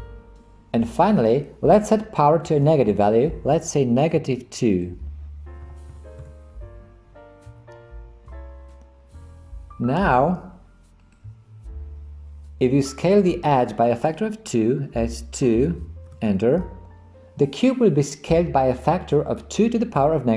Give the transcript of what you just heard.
And finally, let's set power to a negative value, let's say -2. Now, if you scale the edge by a factor of 2, that's 2, enter, the cube will be scaled by a factor of 2 to the power of -2.